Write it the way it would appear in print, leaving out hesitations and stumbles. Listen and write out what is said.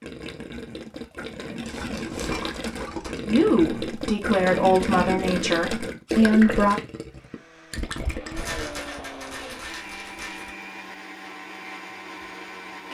"You," declared Old Mother Nature, and brought